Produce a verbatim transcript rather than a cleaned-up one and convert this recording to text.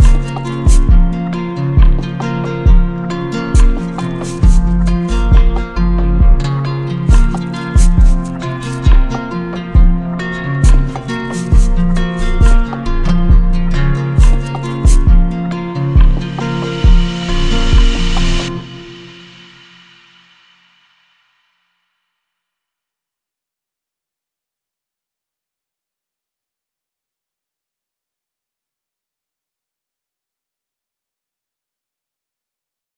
(no speech)